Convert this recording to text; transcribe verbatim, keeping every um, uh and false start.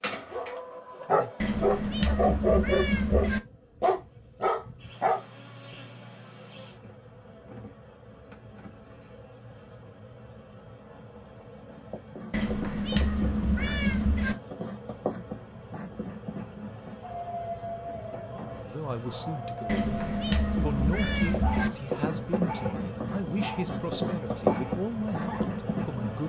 Though I was soon to go away, for naughty as he has been to me, I wish his prosperity with all my heart, for my good